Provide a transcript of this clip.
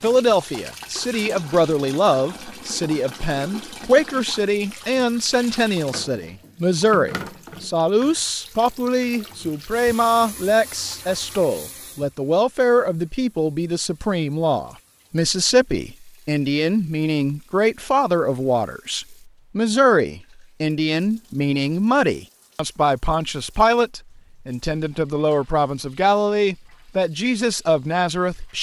Philadelphia, city of brotherly love, city of Penn, Quaker City, and Centennial City. Missouri, Salus Populi Suprema Lex Estol. Let the welfare of the people be the supreme law. Mississippi, Indian, meaning great father of waters. Missouri, Indian, meaning muddy. Announced by Pontius Pilate, intendant of the lower province of Galilee, that Jesus of Nazareth